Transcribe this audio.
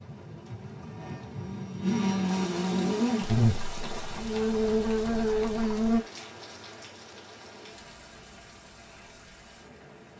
(no speech)